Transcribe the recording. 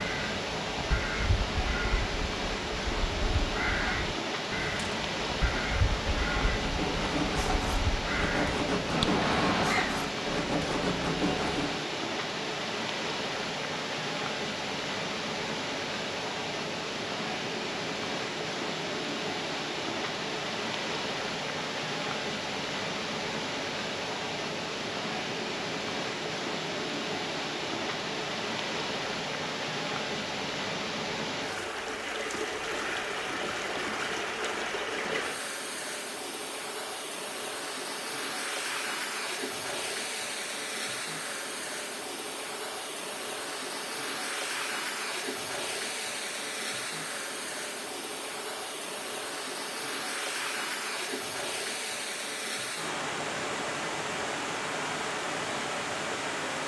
(no speech)